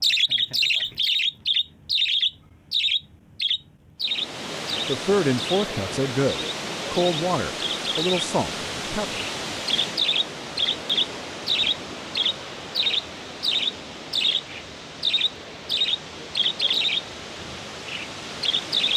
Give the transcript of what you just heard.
The third and fourth cuts are good. Cold water, a little salt, pepper.